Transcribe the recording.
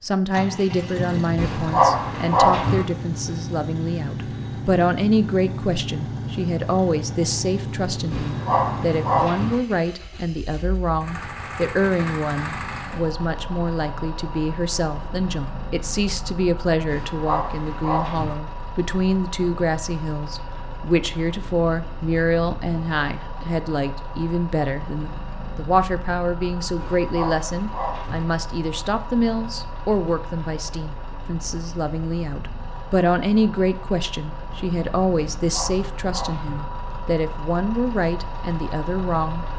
Sometimes they differed on minor points, and talked their differences lovingly out. But on any great question, she had always this safe trust in him, that if one were right and the other wrong, the erring one was much more likely to be herself than John. It ceased to be a pleasure to walk in the green hollow, between the two grassy hills, which heretofore Muriel and I had liked even better than the water power being so greatly lessened. I must either stop the mills or work them by steam. Princes lovingly out. But on any great question, she had always this safe trust in him, that if one were right and the other wrong,